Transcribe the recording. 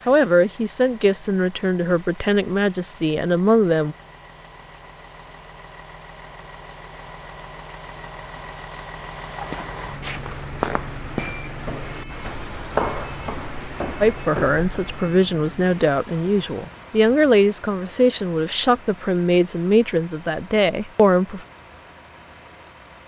However, he sent gifts in return to Her Britannic Majesty, and among them pipe for her, and such provision was no doubt unusual. The younger lady's conversation would have shocked the prim maids and matrons of that day,